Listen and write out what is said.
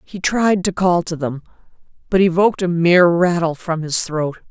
He tried to call to them, but evoked a mere rattle from his throat.